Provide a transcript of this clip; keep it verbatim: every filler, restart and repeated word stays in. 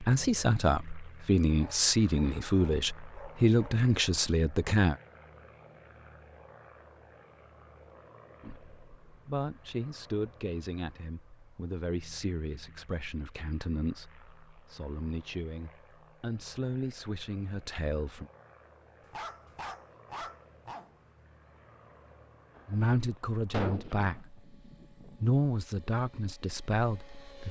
As he sat up, feeling exceedingly foolish, he looked anxiously at the cat. But she stood gazing at him with a very serious expression of countenance, solemnly chewing, and slowly swishing her tail from mounted Kurajan's back. Nor was the darkness dispelled.